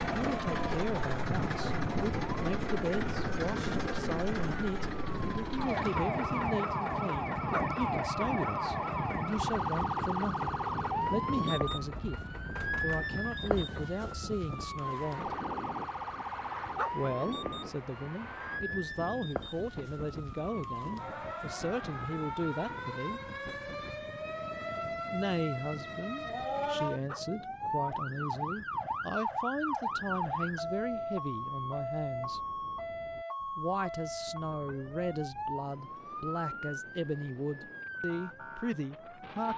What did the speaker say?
You will take care about that. Make the beds, wash, sew and knit, and you will keep everything neat and clean. You can stay with us, and you shall want for nothing. Let me have it as a gift, for I cannot live without seeing Snow White." "Well," said the woman, "it was thou who caught him and let him go again. For certain he will do that for thee." "Nay, husband," she answered, quite uneasily, "I find the time hangs very heavy on my hands. White as snow, red as blood, black as ebony wood. Prithee, hearken